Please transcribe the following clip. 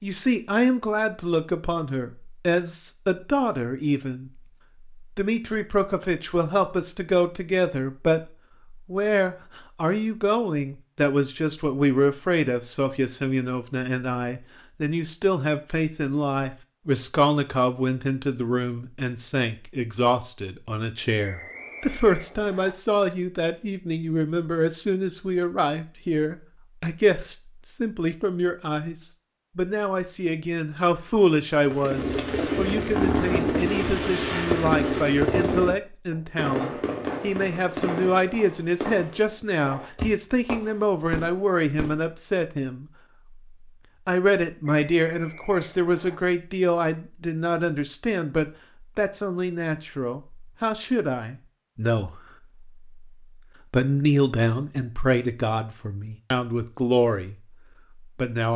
You see, I am glad to look upon her, as a daughter even. Dmitri Prokofitch will help us to go together, but where are you going? That was just what we were afraid of, Sofya Semyonovna and I. Then you still have faith in life. Raskolnikov went into the room and sank, exhausted, on a chair. The first time I saw you that evening, you remember, as soon as we arrived here, I guessed simply from your eyes. But now I see again how foolish I was, for you can attain any position you like by your intellect and talent. He may have some new ideas in his head just now. He is thinking them over, and I worry him and upset him. I read it, my dear, and of course there was a great deal I did not understand, but that's only natural. How should I? No. But kneel down and pray to God for me, crowned with glory. But now